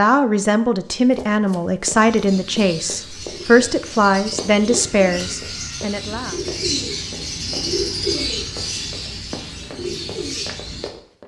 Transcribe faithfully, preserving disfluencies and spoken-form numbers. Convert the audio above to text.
Bao resembled a timid animal excited in the chase. First it flies, then despairs, and at last...